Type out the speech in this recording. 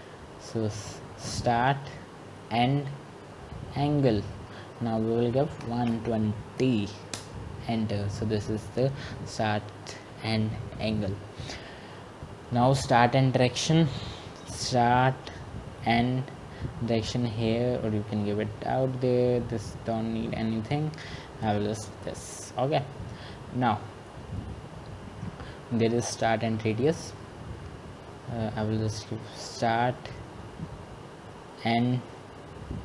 So start end angle. Now we will give 120. Enter. So this is the start and angle. Now start and direction. Start and direction here, or you can give it out there. This don't need anything. I will just this. Okay. Now there is start and radius. I will just give start and